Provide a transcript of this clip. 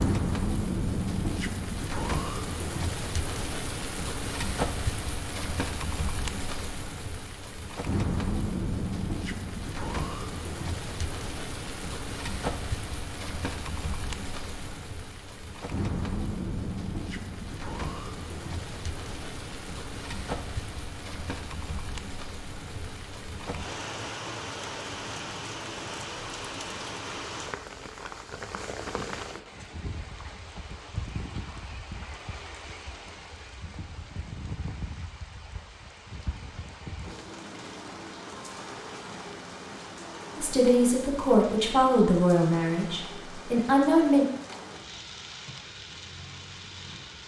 Festivities at the court which followed the royal marriage. An unknown